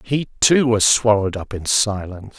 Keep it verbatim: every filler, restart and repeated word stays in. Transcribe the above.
He too was swallowed up in silence.